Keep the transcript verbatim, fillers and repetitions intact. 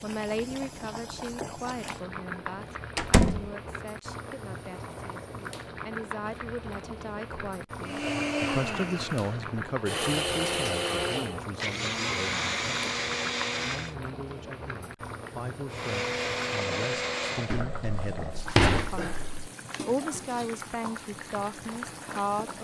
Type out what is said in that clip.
When my lady recovered, she inquired for him, but afterwards said she could not bear to see him, and desired he would let her die quietly. The crust of the snow has been covered two or three times by winds resembling the old mountain. Among the number which I brought, five were fresh, and the rest stinking and headless. All the sky was banked with darkness, hard,